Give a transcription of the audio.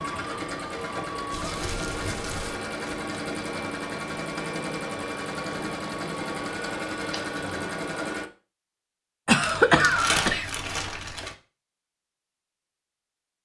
(no speech)